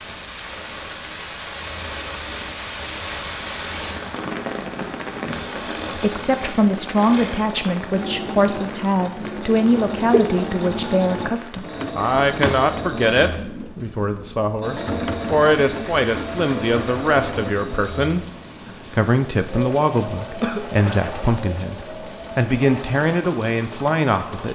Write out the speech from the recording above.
Except from the strong attachment which horses have to any locality to which they are accustomed. I cannot forget it, retorted the Sawhorse, for it is quite as flimsy as the rest of your person, covering Tip and the Wogglebug and Jack Pumpkinhead, and begin tearing it away and flying off with it